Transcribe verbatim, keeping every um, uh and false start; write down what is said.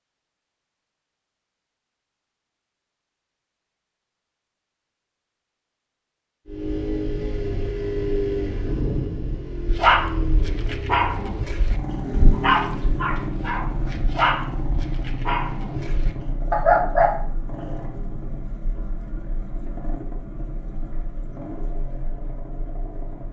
(no speech)